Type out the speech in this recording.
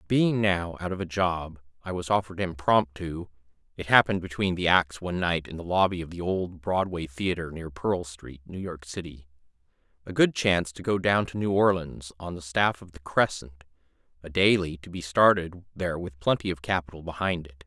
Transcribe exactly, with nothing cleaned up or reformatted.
Being now out of a job, I was offered impromptu. It happened between the acts one night in the lobby of the old Broadway Theater near Pearl Street, New York City. A good chance to go down to New Orleans on the staff of the Crescent, a daily to be started there with plenty of capital behind it.